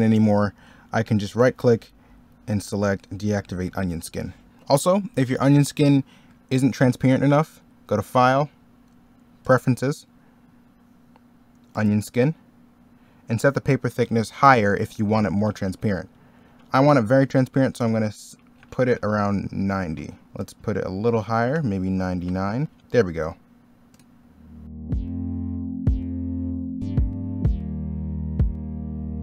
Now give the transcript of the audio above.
anymore, I can just right click and select deactivate onion skin. Also, if your onion skin isn't transparent enough, go to File, Preferences, Onion Skin, and set the paper thickness higher if you want it more transparent. I want it very transparent, so I'm going to put it around 90. Let's put it a little higher, maybe 99. There we go.